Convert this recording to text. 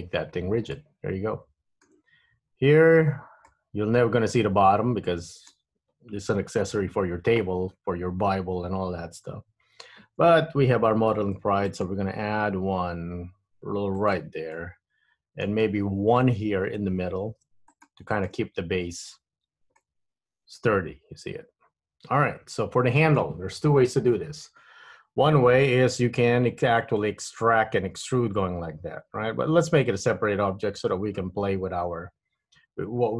that thing rigid. There you go. Here, you're never going to see the bottom because it's an accessory for your table, for your Bible and all that stuff. But we have our modeling pride, so we're going to add one a little right there and maybe one here in the middle to kind of keep the base sturdy. You see it? All right, so for the handle, there's two ways to do this. One way is you can actually extract and extrude going like that, right? But let's make it a separate object so that we can play with what